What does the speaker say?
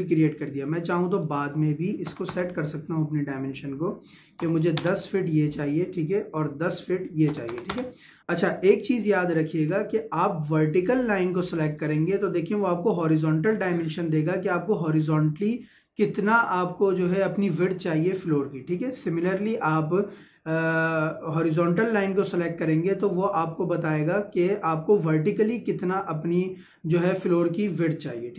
Create कर दिया। मैं चाहूँ तो बाद में भी इसको सेट कर सकता हूँ अपने डायमेंशन को कि मुझे 10 फीट ये चाहिए, ठीक है, और 10 फीट ये चाहिए, ठीक है। अच्छा, एक चीज़ याद रखिएगा कि आप वर्टिकल लाइन को सिलेक्ट करेंगे तो देखिए वो आपको हॉरिजॉन्टल डायमेंशन देगा कि आपको हॉरिजॉन्टली कितना आपको जो है अपनी विड्थ चाहिए फ्लोर की, ठीक है। सिमिलरली आप हॉरिजॉन्टल लाइन को सेलेक्ट करेंगे तो वो आपको बताएगा कि आपको वर्टिकली कितना अपनी जो है फ्लोर की विड्थ चाहिए।